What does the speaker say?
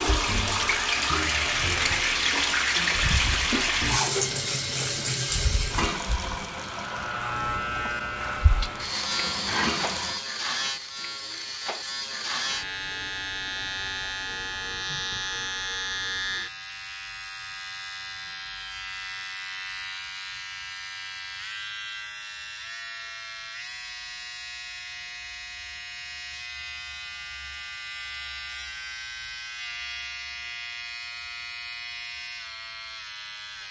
(no speech)